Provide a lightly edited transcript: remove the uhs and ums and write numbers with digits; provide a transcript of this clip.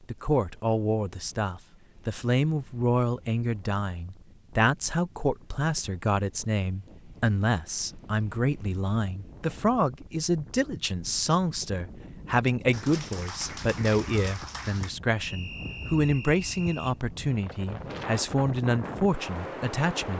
The court all wore the stuff, the flame of royal anger dying. That's how court plaster got its name, unless I'm greatly lying. The frog is a diligent songster, having a good voice but no ear than discretion, who in embracing an opportunity has formed an unfortunate attachment.